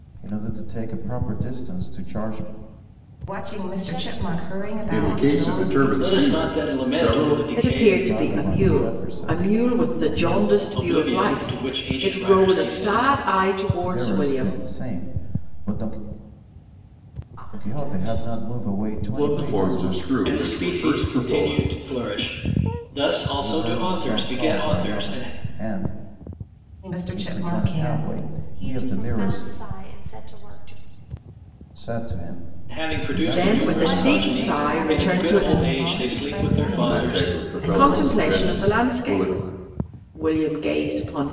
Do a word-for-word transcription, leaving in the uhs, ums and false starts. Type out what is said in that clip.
in order to take a proper distance to charge. Watching Mister Chipmunk hurrying about. In the case of the turbine steamer, so it appeared to be a mule, a mule with the jaundiced view of life. It rolled a sad eye towards William. The same, but don't, you hope they have not moved away to one of the forms of screw, and the species continued to flourish. Thus also do authors beget authors. And Mister Chipmunk can. He of the mirrors said to him. Having produced then, with a deep sigh, returned to its they sleep with their fathers. Contemplation of the landscape. William gazed upon